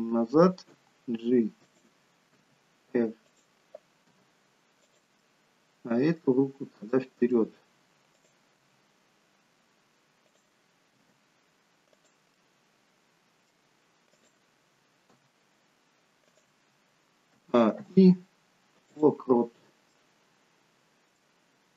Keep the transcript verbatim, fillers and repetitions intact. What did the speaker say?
назад G, F, а эту руку тогда вперед. А, и локрот.